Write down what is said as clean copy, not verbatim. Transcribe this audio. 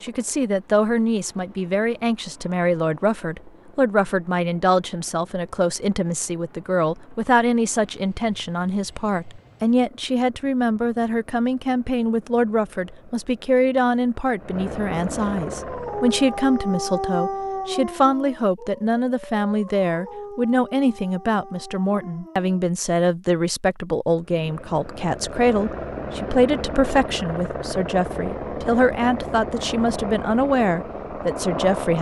She could see that though her niece might be very anxious to marry Lord Rufford might indulge himself in a close intimacy with the girl without any such intention on his part. And yet she had to remember that her coming campaign with Lord Rufford must be carried on in part beneath her aunt's eyes. When she had come to Mistletoe, she had fondly hoped that none of the family there would know anything about Mr. Morton. Having been said of the respectable old game called Cat's Cradle, she played it to perfection with Sir Geoffrey, till her aunt thought that she must have been unaware that Sir Geoffrey